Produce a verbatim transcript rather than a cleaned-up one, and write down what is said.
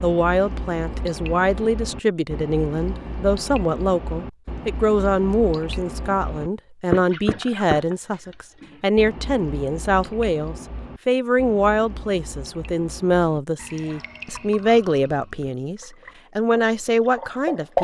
The wild plant is widely distributed in England, though somewhat local. It grows on moors in Scotland and on Beachy Head in Sussex, and near Tenby in South Wales, favoring wild places within smell of the sea. Ask me vaguely about peonies, and when I say what kind of